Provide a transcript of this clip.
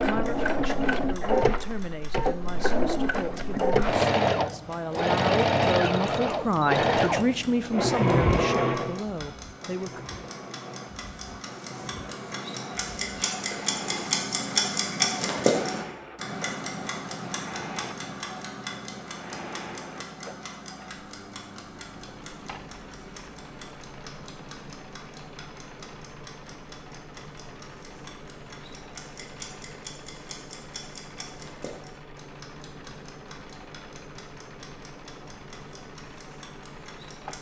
My reflection of her will be terminated and my sinister thoughts given new stimulus by a loud, low, muffled cry which reached me from somewhere in the shade below. They were